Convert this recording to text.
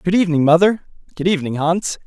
Good evening, Mother. Good evening, Hans.